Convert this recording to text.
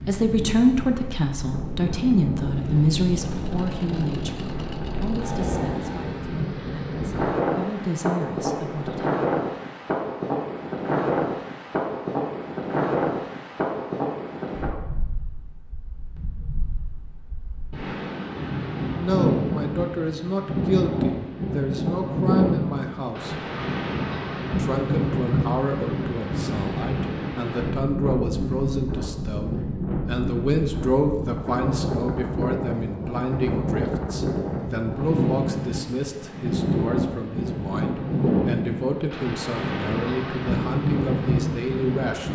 As they returned toward the castle, D'Artagnan thought of the miseries of poor human nature, and was dissatisfied with many habits, although desirous of what it had. No, my daughter is not guilty. There is no crime in my house. Drunken for an hour or two at sunlight, and the tundra was frozen to stone, and the winds drove the fine snow before them in blinding drifts. Then Blue Fox dismissed his stores from his mind, and devoted himself narrowly to the hunting of his daily rations.